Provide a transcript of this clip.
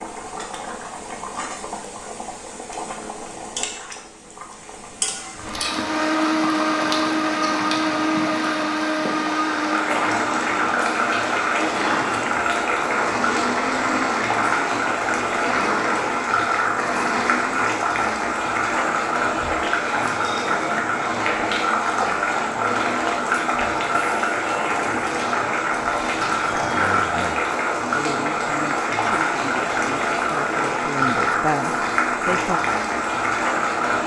Perfecto.